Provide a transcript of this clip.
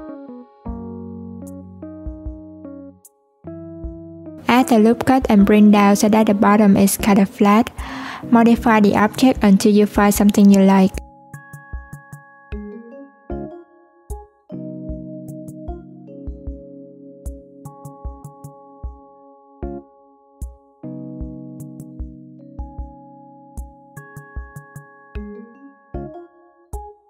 Add the loop cut and bring down so that the bottom is kind of flat. Modify the object until you find something you like.